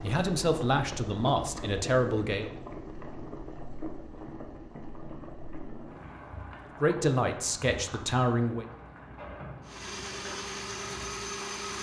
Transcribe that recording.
He had himself lashed to the mast in a terrible gale. Great delight sketched the towering wing.